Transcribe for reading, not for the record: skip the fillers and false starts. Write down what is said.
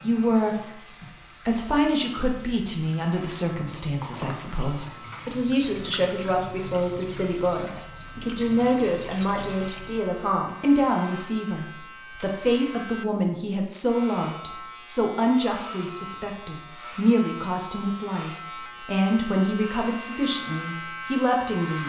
You were as fine as you could be to me under the circumstances, I suppose. It was useless to show his wrath before this silly boy. He could do no good and might do a deal of harm. Down with fever. The fate of the woman he had so loved, so unjustly suspected, nearly cost him his life, and when he recovered sufficiently he left England